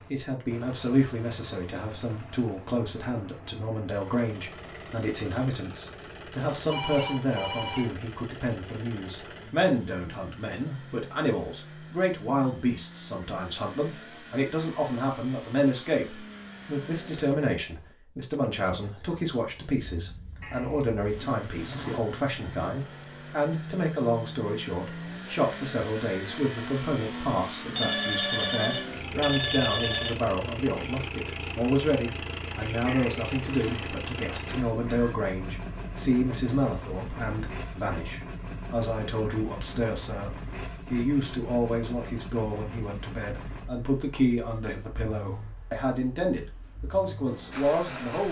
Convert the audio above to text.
It had been absolutely necessary to have some tool close at hand to Normandale Grange and its inhabitants, to have some person there upon whom he could depend for news. "Men don't hunt men, but animals. Great wild beasts sometimes hunt them, and it doesn't often happen that the men escape." With this determination Mr. Munchausen took his watch to pieces, an ordinary timepiece of the old-fashioned kind, and, to make a long story short, shot for several days with the component parts of that useful affair rammed down into the barrel of the old musket. All was ready, and now there was nothing to do but to get to Normandale Grange, see Mrs. Mallathorpe, and vanish. "As I told you upstairs, sir, he used to always lock his door when he went to bed, and put the key under the pillow. I had intended. The consequence was the whole